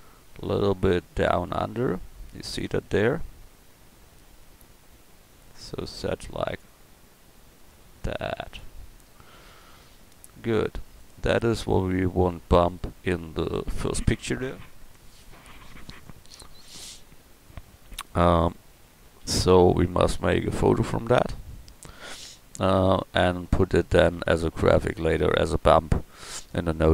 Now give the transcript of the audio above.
a little bit down under. You see that there? So set like that. Good. That is what we want bump in the first picture there. So we must make a photo from that and put it then as a graphic later as a bump in the node.